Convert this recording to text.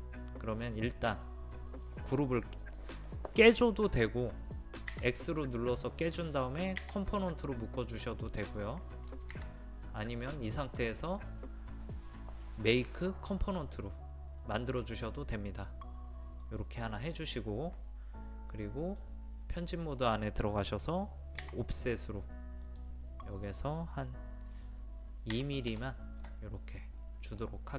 그러면 일단 그룹을 깨줘도 되고 X로 눌러서 깨준 다음에 컴포넌트로 묶어 주셔도 되고요. 아니면 이 상태에서 메이크 컴포넌트로 만들어 주셔도 됩니다. 이렇게 하나 해주시고, 그리고 편집 모드 안에 들어가셔서 옵셋으로 여기서 한 2mm만 이렇게 주도록 하겠습니다.